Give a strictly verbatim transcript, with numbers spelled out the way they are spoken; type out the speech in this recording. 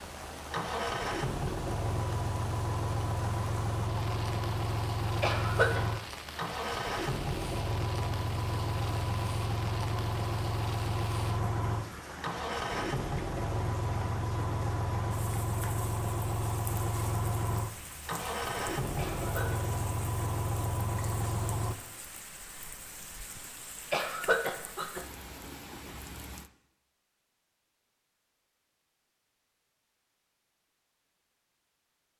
(no speech)